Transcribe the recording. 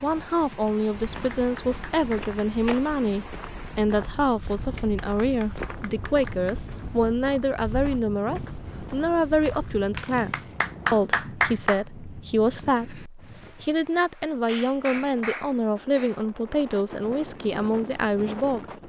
1/2 only of this pittance was ever given him in money, and that half was often in arrear. The Quakers were neither a very numerous nor a very opulent class. Old, he said, he was fat. He did not envy younger men the honor of living on potatoes and whiskey among the Irish bogs.